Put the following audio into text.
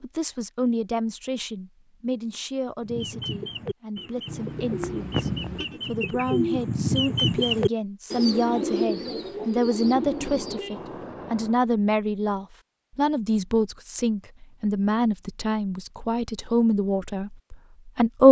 But this was only a demonstration made in sheer audacity and blithesome insolence, for the brown head soon appeared again some yards ahead, and there was another twist of it, and another merry laugh. None of these boats could sink, and the man of the time was quite at home in the water, and oh!